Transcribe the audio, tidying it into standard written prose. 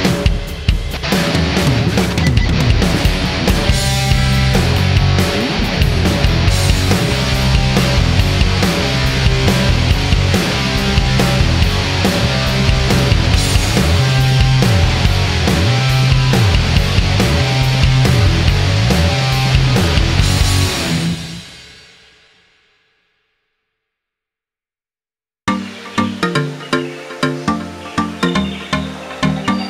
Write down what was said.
(no speech)